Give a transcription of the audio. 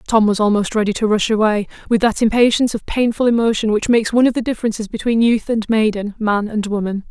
Tom was almost ready to rush away, with that impatience of painful emotion which makes one of the differences between youth and maiden, man and woman.